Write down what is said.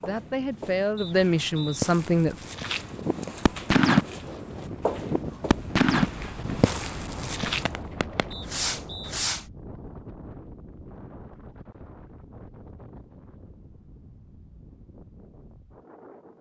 That they had failed of their mission was something that